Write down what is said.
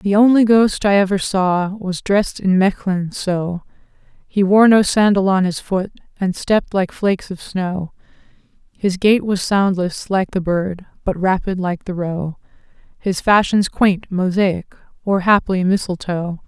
The only ghost I ever saw was dressed in Mechlin, so he wore no sandal on his foot, and stepped like flakes of snow. His gait was soundless like the bird, but rapid like the roe. His fashions quaint, mosaic, or haply mistletoe.